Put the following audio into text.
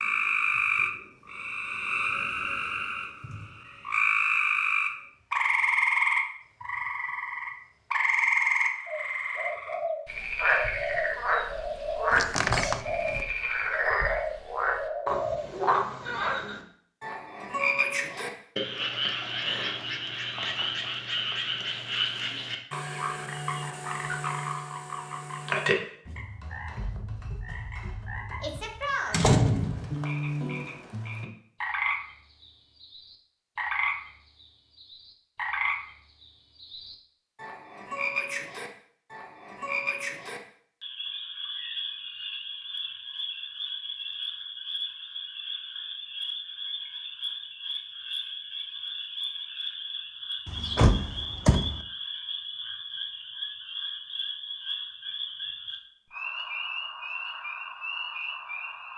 (no speech)